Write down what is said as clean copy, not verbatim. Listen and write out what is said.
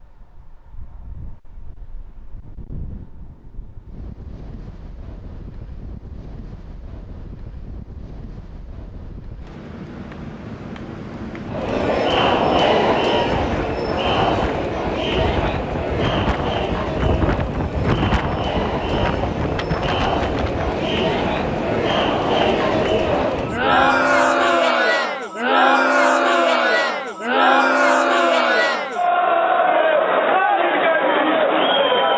(no speech)